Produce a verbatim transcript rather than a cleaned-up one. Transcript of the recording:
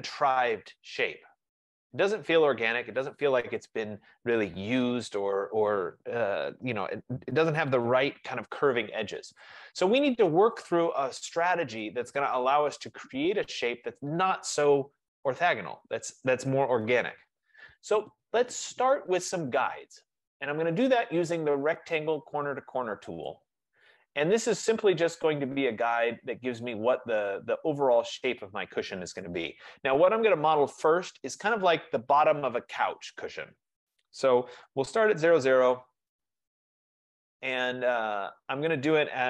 contrived shape. It doesn't feel organic. It doesn't feel like it's been really used, or, or uh, you know, it, it doesn't have the right kind of curving edges. So we need to work through a strategy that's going to allow us to create a shape that's not so orthogonal, that's, that's more organic. So let's start with some guides. And I'm going to do that using the rectangle corner to corner tool. And this is simply just going to be a guide that gives me what the, the overall shape of my cushion is going to be. Now, what I'm going to model first is kind of like the bottom of a couch cushion. So we'll start at zero, zero. And uh, I'm going to do it at